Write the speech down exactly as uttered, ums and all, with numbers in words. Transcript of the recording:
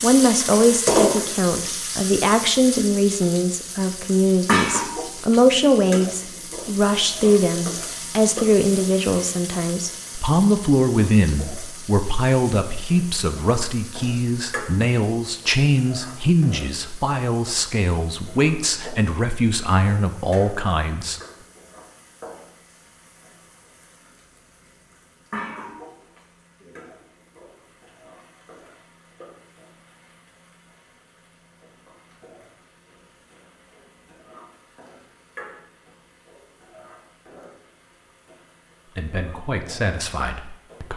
One must always take account of the actions and reasonings of communities. Emotional waves rush through them, as through individuals sometimes. Upon the floor within were piled up heaps of rusty keys, nails, chains, hinges, files, scales, weights, and refuse iron of all kinds. And been quite satisfied.